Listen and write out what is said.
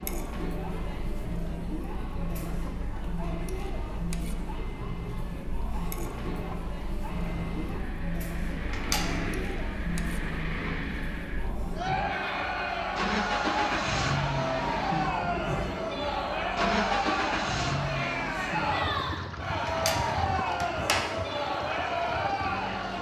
(no speech)